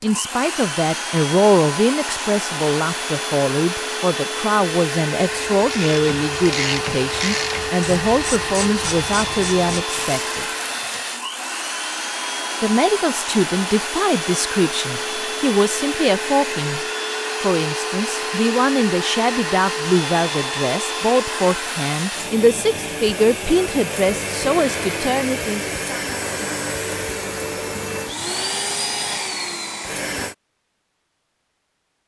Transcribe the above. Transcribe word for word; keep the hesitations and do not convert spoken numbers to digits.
In spite of that, a roar of inexpressible laughter followed, for the crowd was an extraordinarily good imitation, and the whole performance was utterly unexpected. The medical student defied description. He was simply a Fawking. For instance, the one in the shabby dark blue velvet dress, bought fourth hand, in the sixth figure pinned her dress so as to turn it into